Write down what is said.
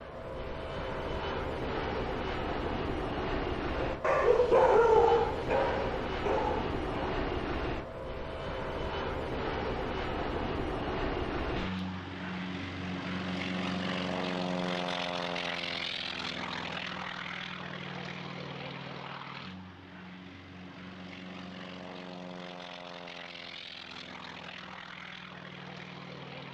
(no speech)